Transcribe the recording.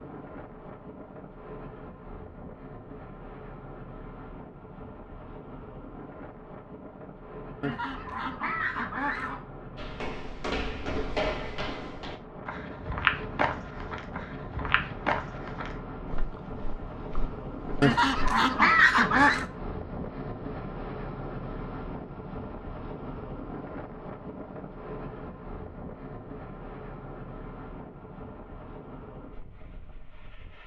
(no speech)